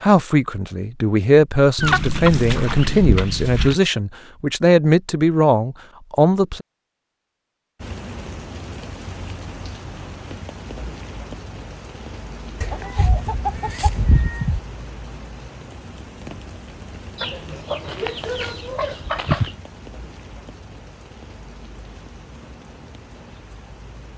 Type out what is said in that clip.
How frequently do we hear persons defending a continuance in a position which they admit to be wrong on the